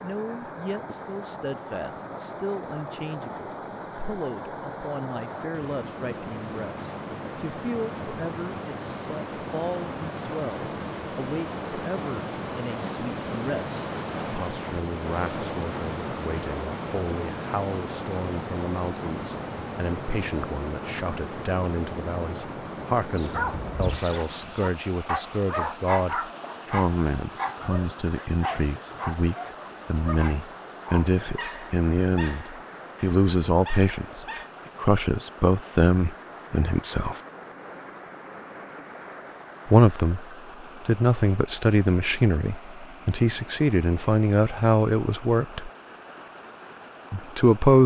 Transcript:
No, yet still steadfast, still unchangeable, pillowed upon my fair love's ripening breast, to feel forever its soft fall and swell, awake forever in a sweet unrest. Posturing rack smoker, waiting, holy howl storm from the mountains, an impatient one that shouteth down into the valleys, hearken, else I will scourge you with the scourge of God. Strong man succumbs to the intrigues of the weak and the many, and if in the end he loses all patience, he crushes both them and himself. One of them did nothing but study the machinery, and he succeeded in finding out how it was worked. To oppose